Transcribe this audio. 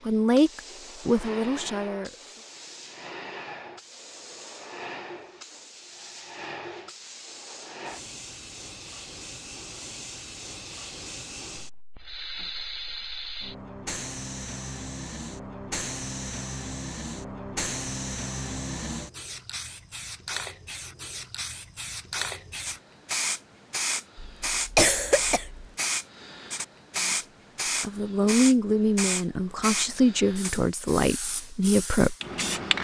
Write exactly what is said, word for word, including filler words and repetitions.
When Lake, with a little shudder, of the lonely and gloomy man unconsciously drew him towards the light, and he approached.